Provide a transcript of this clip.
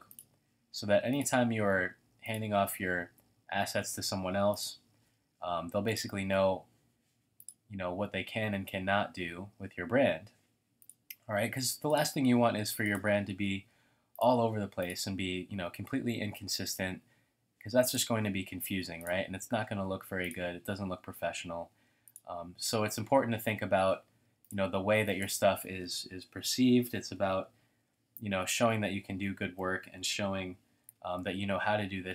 so that anytime you are handing off your assets to someone else, they'll basically know, what they can and cannot do with your brand. All right, because the last thing you want is for your brand to be all over the place and be, completely inconsistent, because that's just going to be confusing, right? And it's not going to look very good. It doesn't look professional. So it's important to think about, the way that your stuff is perceived. It's about, showing that you can do good work and showing that you know how to do this